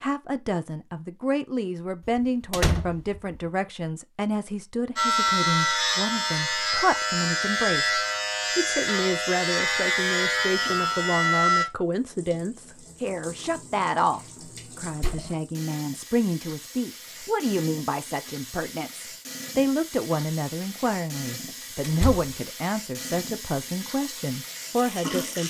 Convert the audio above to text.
Half a dozen of the great leaves were bending toward him from different directions, and as he stood hesitating, one of them caught him in its embrace. It certainly is rather a striking illustration of the long arm of coincidence. Here, shut that off, cried the Shaggy Man, springing to his feet. What do you mean by such impertinence? They looked at one another inquiringly, but no one could answer such a puzzling question. Thor had just been